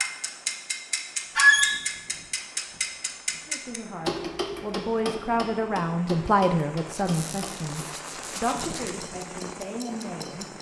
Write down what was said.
Well, the boys crowded around and plied her with sudden questions. Dr. Seuss had been saying and saying,